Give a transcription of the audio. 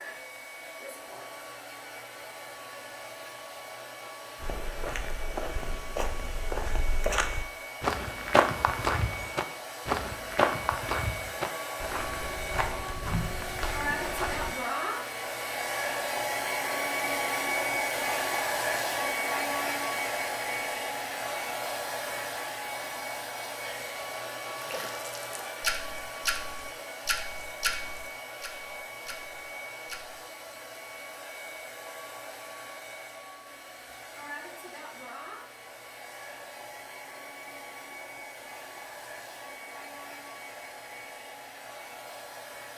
(no speech)